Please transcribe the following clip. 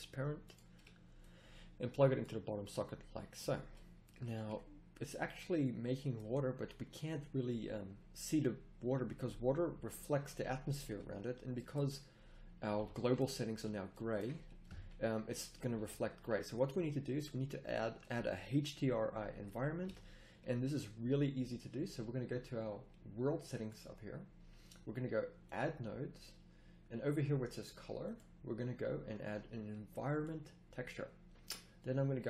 transparent, and plug it into the bottom socket like so. Now it's actually making water, but we can't really see the water because water reflects the atmosphere around it, and because our global settings are now gray, it's going to reflect gray. So what we need to do is we need to add a HDRI environment, and this is really easy to do. So we're going to go to our world settings up here. We're going to go add nodes, and over here where it says color, we're going to go and add an environment texture. Then I'm going to